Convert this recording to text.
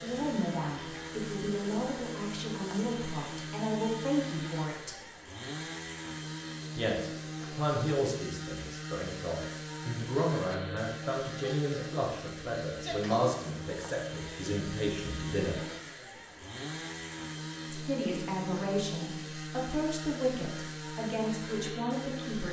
No, madame. It will be a laudable action on your part, and I will thank you for it. Yes, time heals these things, Brainclaw. If Gromeran had felt a genuine flush of pleasure when Marsden had accepted his invitation to dinner. Hideous aberration! Approach the wicket, against which one of the keepers